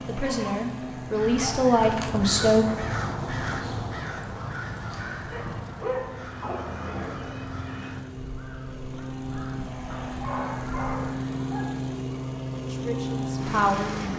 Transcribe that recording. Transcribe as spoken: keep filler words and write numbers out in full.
The prisoner, released alive from Stoke Richard's power